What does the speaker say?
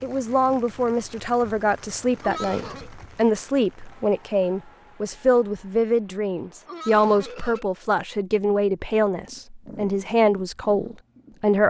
It was long before Mr. Tulliver got to sleep that night, and the sleep, when it came, was filled with vivid dreams. The almost purple flush had given way to paleness, and his hand was cold, and her